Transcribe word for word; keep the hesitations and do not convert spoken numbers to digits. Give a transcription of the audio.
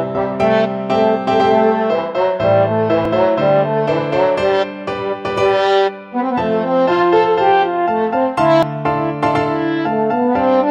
(no speech)